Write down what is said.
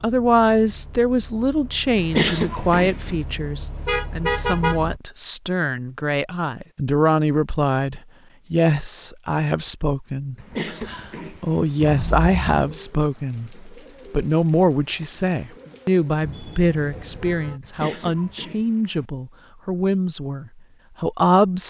Otherwise there was little change in the quiet features and somewhat stern gray eyes. Dorani replied, "Yes, I have spoken. Oh yes, I have spoken." But no more would she say. She knew by bitter experience how unchangeable her whims were, how obstinate